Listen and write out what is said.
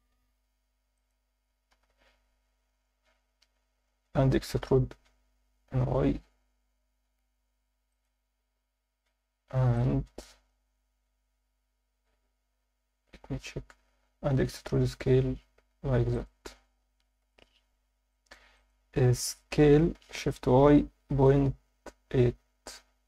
and extrude in Y and let me check, and extrude scale like that. Scale shift Y 0.8